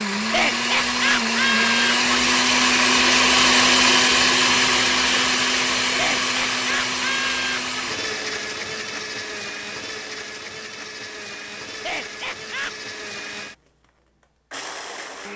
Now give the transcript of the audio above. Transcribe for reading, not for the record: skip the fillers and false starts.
(no speech)